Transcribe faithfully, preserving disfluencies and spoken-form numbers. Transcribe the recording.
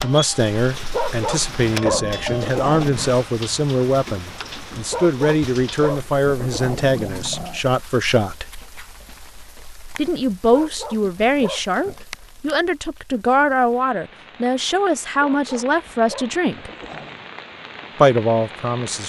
The Mustanger, anticipating this action, had armed himself with a similar weapon, and stood ready to return the fire of his antagonist, shot for shot. Didn't you boast you were very sharp? You undertook to guard our water. Now show us how much is left for us to drink. In spite of all promises